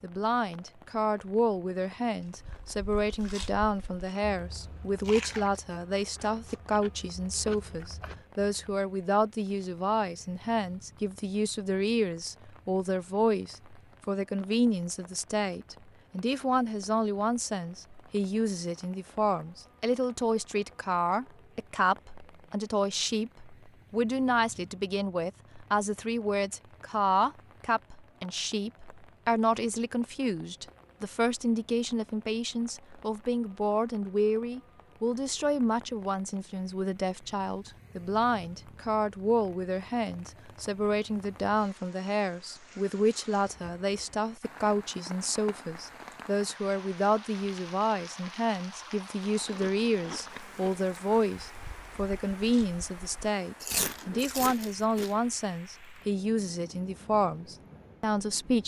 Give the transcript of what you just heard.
The blind carved wool with their hands, separating the down from the hairs, with which latter they stuff the couches and sofas. Those who are without the use of eyes and hands give the use of their ears or their voice for the convenience of the state. And if one has only one sense, he uses it in the forms: a little toy street car, a cup, and a toy sheep. We do nicely to begin with, as the three words car, cup, and sheep are not easily confused. The first indication of impatience, of being bored and weary, will destroy much of one's influence with a deaf child. The blind card wool with their hands, separating the down from the hairs, with which latter they stuff the couches and sofas. Those who are without the use of eyes and hands give the use of their ears or their voice for the convenience of the state. And if one has only one sense, he uses it in the forms, sounds of speech